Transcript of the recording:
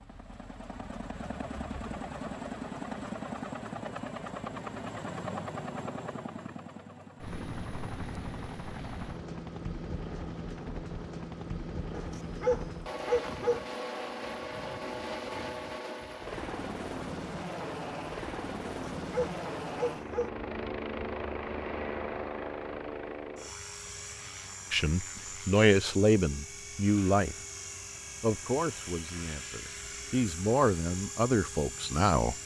Neues Leben, new life. Of course, was the answer. He's more than other folks now.